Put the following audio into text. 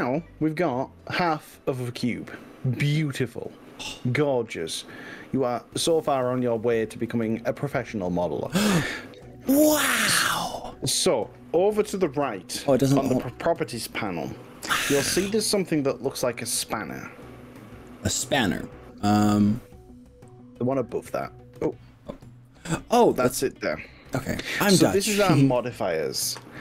Now we've got half of a cube. Beautiful. Gorgeous. You are so far on your way to becoming a professional modeler. Wow! So, over to the right, on the properties panel, you'll see there's something that looks like a spanner. A spanner? The one above that. Oh, that's it there. Okay, I'm Dutch. This is our modifiers.